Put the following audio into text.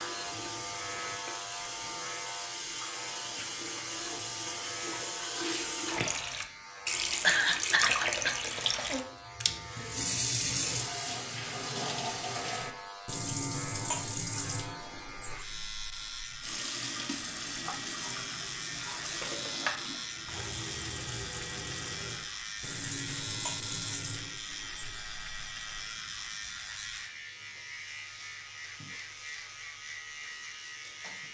(no speech)